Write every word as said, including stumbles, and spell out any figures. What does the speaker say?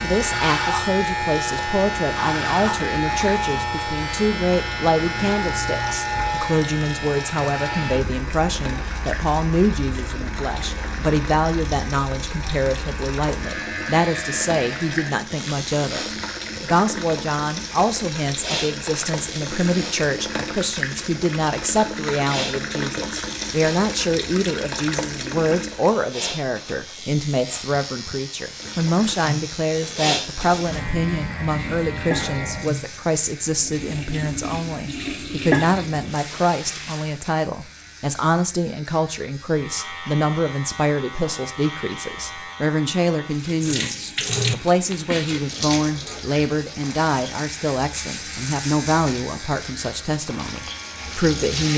This act the clergy placed his portrait on the altar in the churches between two great lighted candlesticks. The clergyman's words, however, convey the impression that Paul knew Jesus in the flesh, but he valued that knowledge comparatively lightly. That is to say, he did not think much of it. The Gospel of John also hints at the existence in the primitive church of Christians who did not accept the reality of Jesus. We are not sure either of Jesus' words or of his character, intimates the Reverend Preacher. When Mosheim declares that the prevalent opinion among early Christians was that Christ existed in appearance only, he could not have meant by Christ only a title. As honesty and culture increase, the number of inspired epistles decreases. Reverend Shaler continues, the places where he was born, labored, and died are still extant, and have no value apart from such testimony. Prove that he